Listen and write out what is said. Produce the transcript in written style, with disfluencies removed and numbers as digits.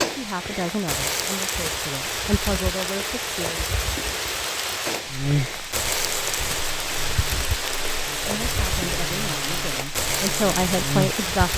and half a dozen others and referred to it, and puzzled over its exterior. And this happened every now and again, until I had quite exhausted